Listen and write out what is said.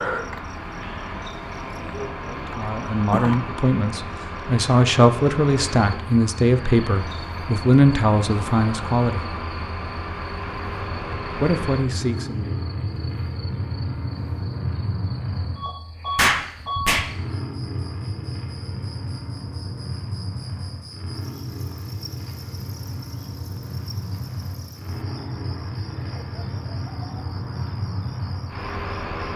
and modern appointments, I saw a shelf literally stacked in this day of paper with linen towels of the finest quality. What if what he seeks in me?